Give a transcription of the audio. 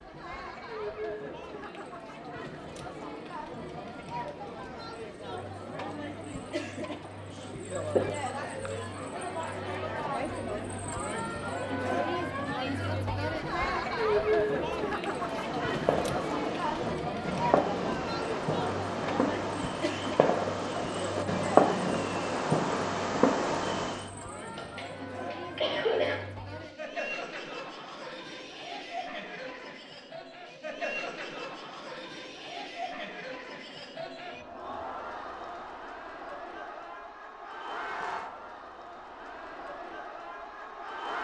(no speech)